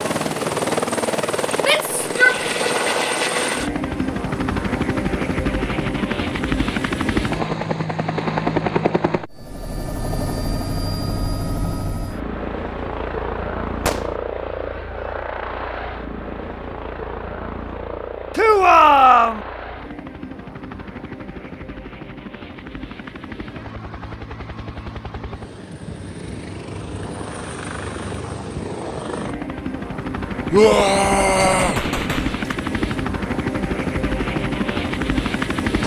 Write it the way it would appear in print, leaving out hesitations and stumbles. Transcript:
(no speech)